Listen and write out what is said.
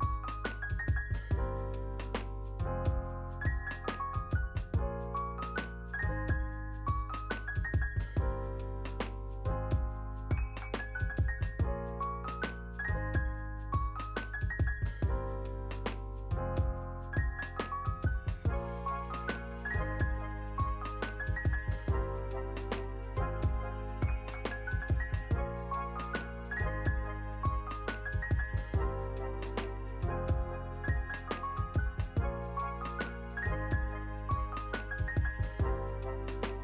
(no speech)